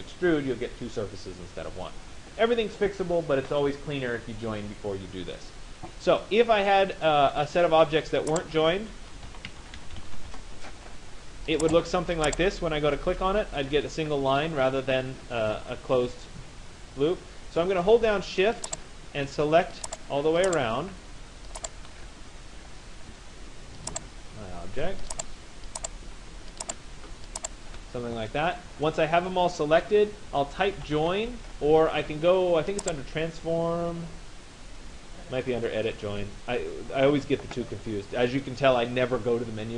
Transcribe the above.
extrude, you'll get 2 surfaces instead of 1. Everything's fixable, but it's always cleaner if you join before you do this. So if I had a set of objects that weren't joined, it would look something like this. When I go to click on it, I'd get a single line rather than a closed loop. So I'm going to hold down Shift and select all the way around my object. Something like that. Once I have them all selected, I'll type join, or I can go, I think it's under transform, might be under edit join. I always get the two confused. As you can tell, I never go to the menu